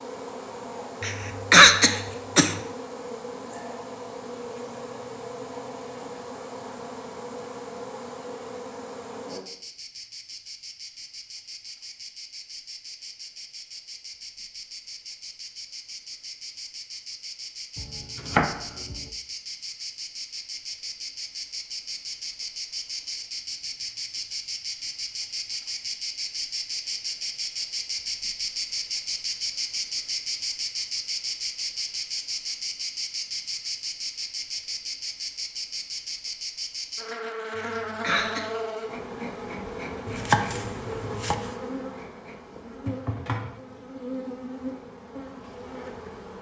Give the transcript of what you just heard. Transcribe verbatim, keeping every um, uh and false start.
(no speech)